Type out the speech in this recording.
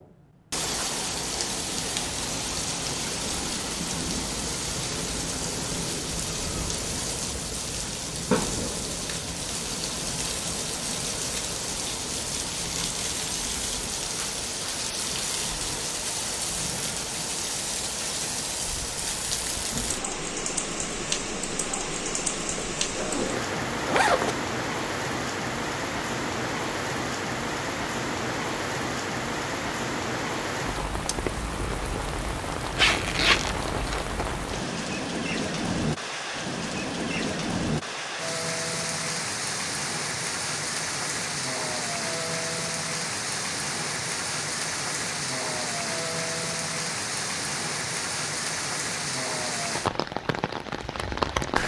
(no speech)